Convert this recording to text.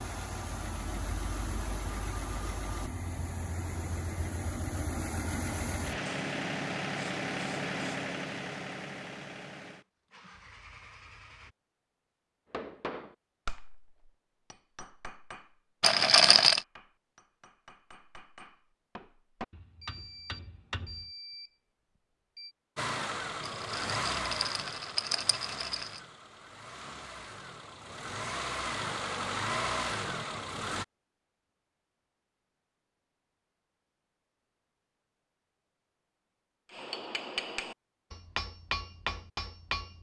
(no speech)